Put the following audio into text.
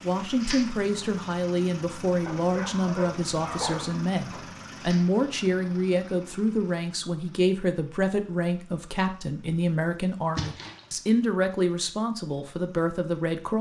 Washington praised her highly and before a large number of his officers and men, and more cheering re-echoed through the ranks when he gave her the brevet rank of captain in the American Army. He was indirectly responsible for the birth of the Red Cross.